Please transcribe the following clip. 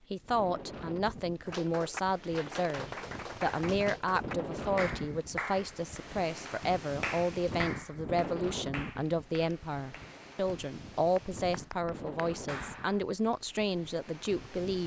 He thought, and nothing could be more sadly absurd, that a mere act of authority would suffice to suppress for ever all the events of the Revolution and of the Empire. Children all possessed powerful voices, and it was not strange that the Duke believed